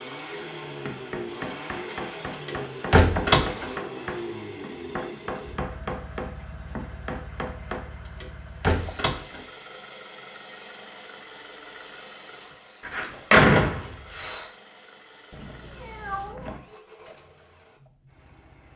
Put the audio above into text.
Meow.